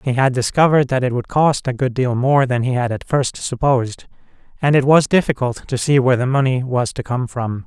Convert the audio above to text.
He had discovered that it would cost a good deal more than he had at first supposed, and it was difficult to see where the money was to come from.